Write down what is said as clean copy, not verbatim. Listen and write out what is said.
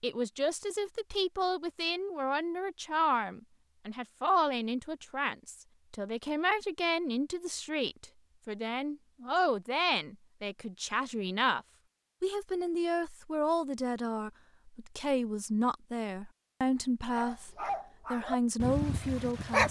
It was just as if the people within were under a charm, and had fallen into a trance, till they came out again into the street. For then, oh then, they could chatter enough. We have been in the earth where all the dead are, but Kay was not there. Mountain path, there hangs an old feudal castle.